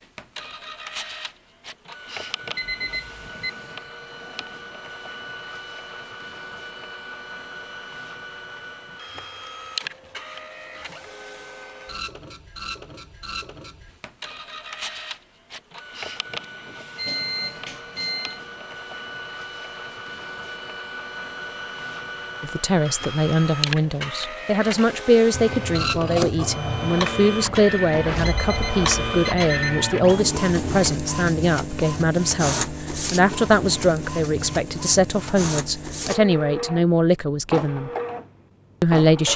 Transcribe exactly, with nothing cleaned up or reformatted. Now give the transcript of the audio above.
Of the terrace that lay under her windows. They had as much beer as they could drink while they were eating, and when the food was cleared away they had a cup apiece of good ale, in which the oldest tenant present, standing up, gave Madam's health, and after that was drunk they were expected to set off homewards. At any rate, no more liquor was given them. Her ladyship